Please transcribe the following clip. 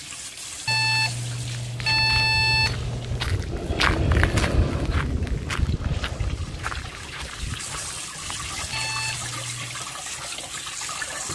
(no speech)